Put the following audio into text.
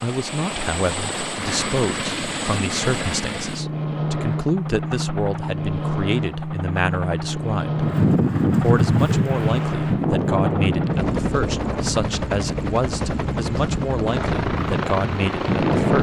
I was not, however, disposed, from these circumstances, to conclude that this world had been created in the manner I described, for it is much more likely that God made it at the first such as it was to be.